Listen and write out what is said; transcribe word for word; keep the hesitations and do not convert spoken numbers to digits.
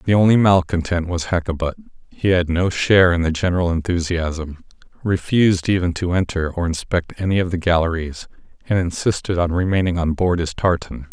The only malcontent was Hecabutt. He had no share in the general enthusiasm, refused even to enter or inspect any of the galleries, and insisted on remaining on board his tartan.